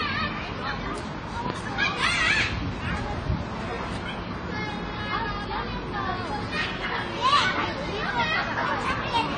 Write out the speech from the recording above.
(no speech)